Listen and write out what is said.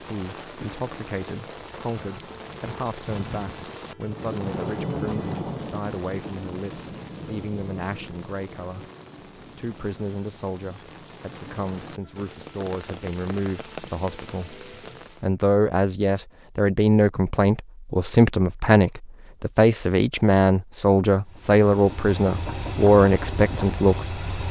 He, intoxicated, conquered, had half turned back, when suddenly the rich crimson died away from her lips, leaving them an ashen grey colour. 2 prisoners and a soldier had succumbed since Rufus Dawes had been removed to the hospital. And though, as yet, there had been no complaint or symptom of panic, the face of each man, soldier, sailor or prisoner wore an expectant look.